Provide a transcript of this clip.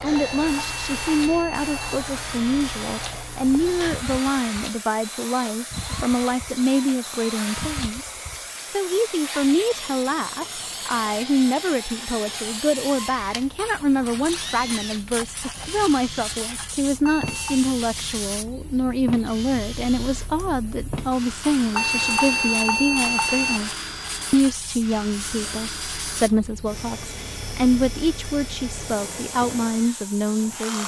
and at lunch she seemed more out of focus than usual, and nearer the line that divides life from a life that may be of greater importance. So easy for me to laugh, I, who never repeat poetry, good or bad, and cannot remember one fragment of verse to thrill myself with. She was not intellectual, nor even alert, and it was odd that all the same she should give the idea of greatness. "Used to young people," said Mrs. Wilcox, and with each word she spoke, the outlines of known things